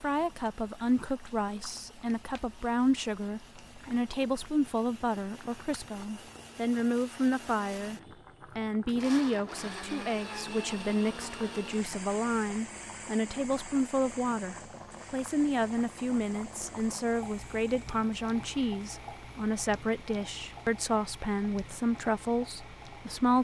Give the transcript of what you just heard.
Fry a cup of uncooked rice and a cup of brown sugar and a tablespoonful of butter or Crisco. Then remove from the fire and beat in the yolks of 2 eggs which have been mixed with the juice of a lime and a tablespoonful of water. Place in the oven a few minutes and serve with grated Parmesan cheese on a separate dish, or saucepan with some truffles, a small